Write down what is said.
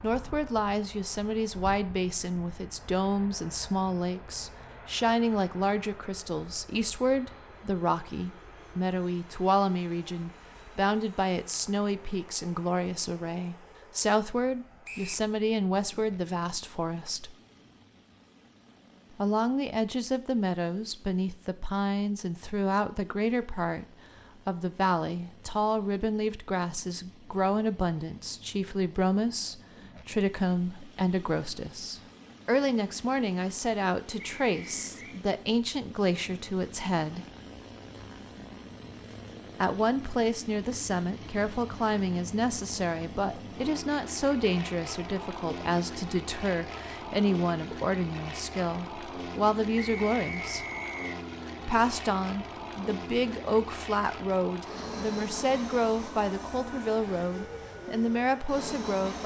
Northward lies Yosemite's wide basin with its domes and small lakes, shining like larger crystals. Eastward, the rocky, meadowy Tuolumne region, bounded by its snowy peaks in glorious array. Southward, Yosemite, and westward the vast forest. Along the edges of the meadows, beneath the pines, and throughout the greater part of the valley, tall ribbon-leaved grasses grow in abundance, chiefly bromus, triticum, and agrostis. Early next morning I set out to trace the ancient glacier to its head. At one place near the summit, careful climbing is necessary, but it is not so dangerous or difficult as to deter anyone of ordinary skill, while the views are glorious. Passed on the Big Oak Flat Road, the Merced Grove by the Coulterville Road, and the Mariposa Grove